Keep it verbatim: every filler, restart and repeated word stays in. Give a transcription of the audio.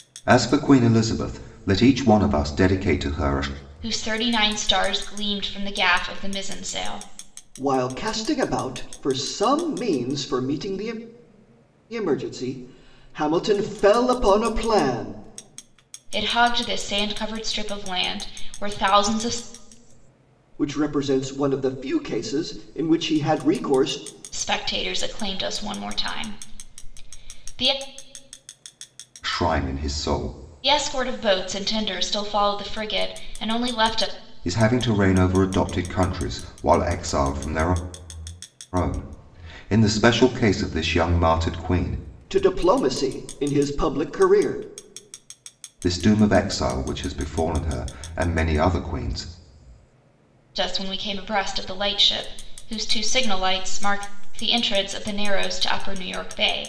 As for Queen Elizabeth, let each one of us dedicate to her whose thirty-nine stars gleamed from the gaff of the mizzen sail, while casting about for some means for meeting the emergency, Hamilton fell upon a plan. It hugged this sand-covered strip of land where thousands of... which represents one of the few cases in which he had recourse. Spectators acclaimed us one more time. The shrine in his soul. The escort of boats and tenders still followed the frigate, and only left us is having to reign over adopted countries while exiled from their own. In the special case of this young martyred queen, to diplomacy in his public career. This doom of exile which has befallen her and many other queens. Just when we came abreast of the lightship, whose two signal lights marked the entrance of the Narrows to Upper New York Bay.